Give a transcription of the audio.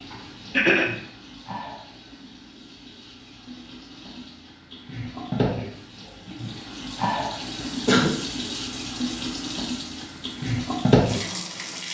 (no speech)